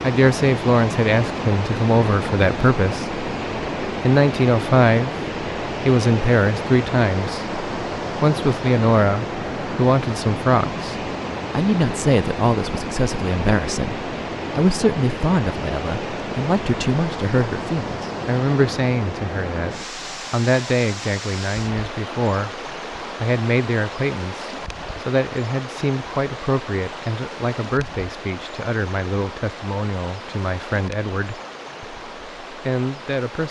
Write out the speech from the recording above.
I dare say Florence had asked him to come over for that purpose. In 1905, he was in Paris 3 times, once with Leonora, who wanted some frocks. I need not say that all this was excessively embarrassing. I was certainly fond of Layla, and liked her too much to hurt her feelings. I remember saying to her that, on that day exactly 9 years before, I had made their acquaintance, so that it had seemed quite appropriate and like a birthday speech to utter my little testimonial to my friend Edward, and that a person